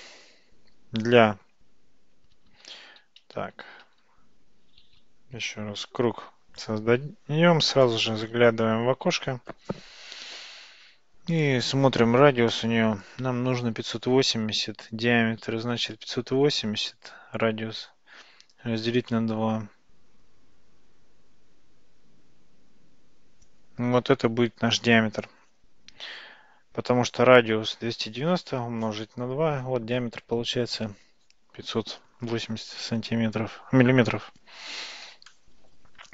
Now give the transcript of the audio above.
Так, еще раз круг создаем, сразу же заглядываем в окошко и смотрим радиус у нее. Нам нужно 580 диаметр, значит 580 радиус разделить на 2. Вот это будет наш диаметр. Потому что радиус 290 умножить на 2, вот диаметр получается 580 миллиметров.